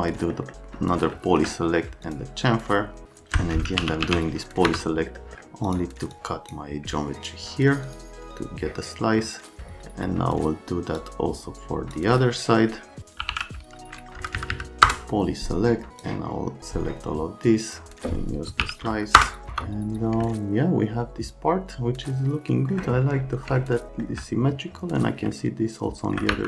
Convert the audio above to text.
I do another poly select and the chamfer, and at the end I'm doing this poly select only to cut my geometry here to get a slice, and now we'll do that also for the other side. Poly select, and I'll select all of this and use the slice. And yeah, we have this part which is looking good. I like the fact that it is symmetrical, and I can see this also on the other